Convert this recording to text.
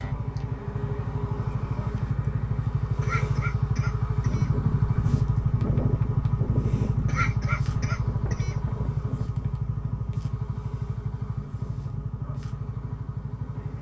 (no speech)